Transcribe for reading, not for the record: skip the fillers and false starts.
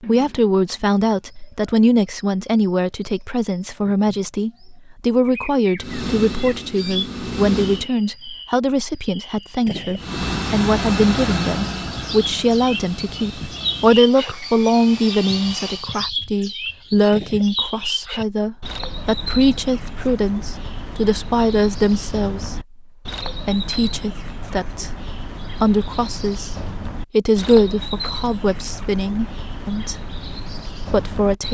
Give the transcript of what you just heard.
We afterwards found out that when eunuchs went anywhere to take presents for Her Majesty, they were required to report to her when they returned how the recipient had thanked her and what had been given them, which she allowed them to keep, or they look for long evenings at a crafty, lurking cross-spider that preacheth prudence to the spiders themselves, and teacheth that under crosses it is good for cobweb spinning, but for a